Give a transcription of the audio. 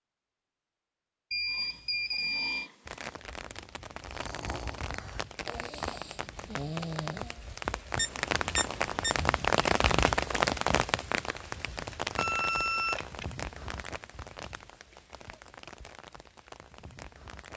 (no speech)